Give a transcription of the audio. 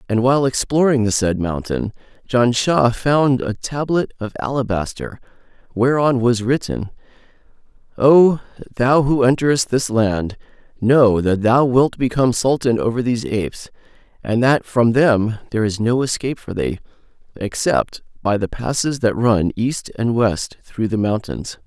And while exploring the said mountain, Janshah found a tablet of alabaster, whereon was written, O thou who enterest this land, know that thou wilt become sultan over these apes, and that from them there is no escape for thee, except by the passes that run east and west through the mountains.